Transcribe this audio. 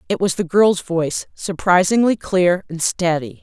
It was the girl's voice, surprisingly clear and steady.